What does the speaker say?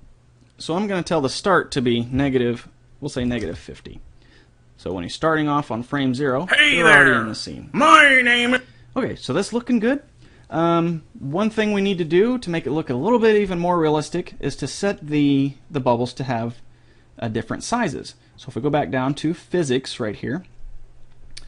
So I'm going to tell the start to be negative, we'll say negative 50. So when he's starting off on frame 0, you're already in the scene. My name is... Okay, so that's looking good. One thing we need to do to make it look a little bit even more realistic is to set the bubbles to have different sizes. So if we go back down to physics right here,